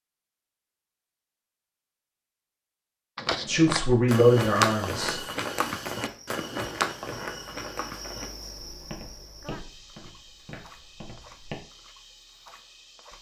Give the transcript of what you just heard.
Troops were reloading their arms.